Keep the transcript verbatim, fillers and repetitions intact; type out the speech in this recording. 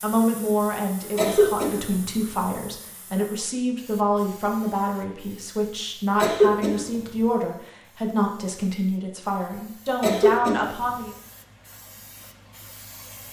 A moment more, and it was caught between two fires, and it received the volley from the battery piece, which, not having received the order, had not discontinued its firing. Stone down upon the